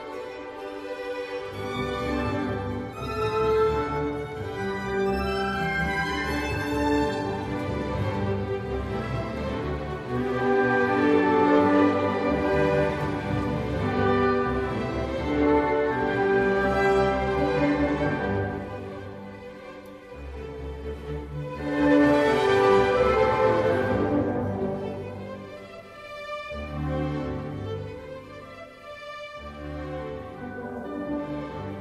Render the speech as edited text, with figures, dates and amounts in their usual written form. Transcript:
(no speech)